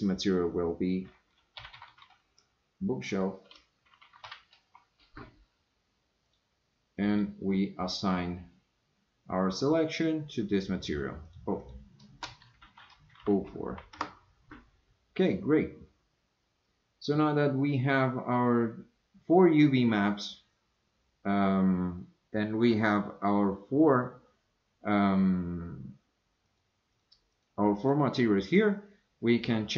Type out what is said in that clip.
the material will be bookshelf, and we assign our selection to this material, O4. Okay, great. So now that we have our 4 UV maps and we have our 4 materials here, we can check